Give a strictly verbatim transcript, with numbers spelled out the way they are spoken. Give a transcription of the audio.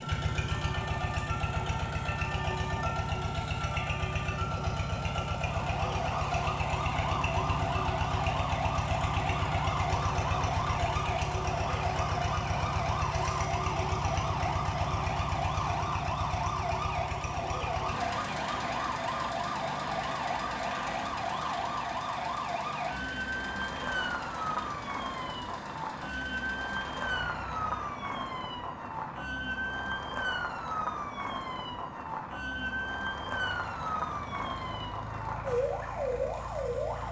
(no speech)